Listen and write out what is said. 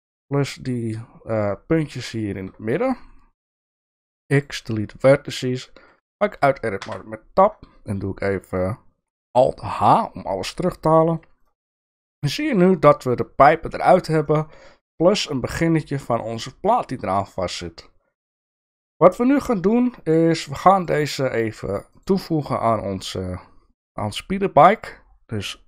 plus die puntjes hier in het midden. X, delete vertices. Ga ik uit edit mode met tab. En doe ik even Alt-H om alles terug te halen. Dan zie je nu dat we de pijpen eruit hebben. Plus een beginnetje van onze plaat die eraan vast zit. Wat we nu gaan doen is, we gaan deze even toevoegen aan onze speederbike. Dus